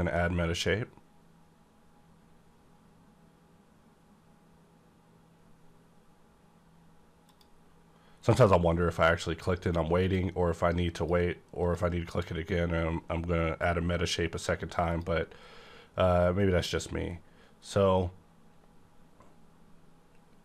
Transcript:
and add meta shape. Sometimes I wonder if I actually clicked it, I'm waiting, or if I need to wait, or if I need to click it again, and I'm going to add a meta shape a second time, but maybe that's just me. So